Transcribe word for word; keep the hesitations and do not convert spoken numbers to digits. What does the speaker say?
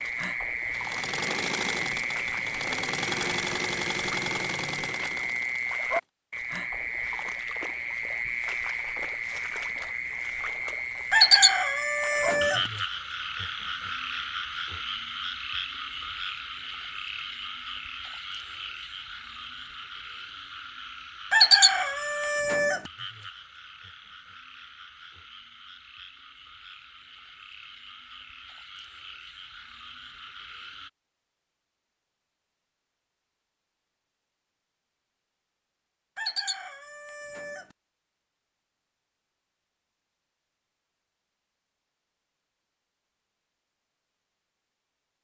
(no speech)